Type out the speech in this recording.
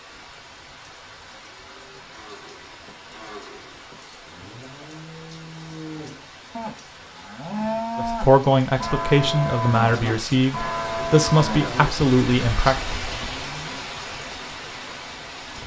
The foregoing explication of the matter be received, this must be absolutely impracticable.